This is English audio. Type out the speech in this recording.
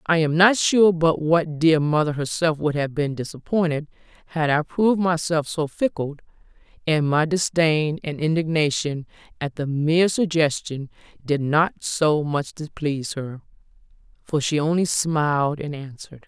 I am not sure but what dear mother herself would have been disappointed had I proved myself so fickle, and my disdain and indignation at the mere suggestion did not so much displease her, for she only smiled and answered,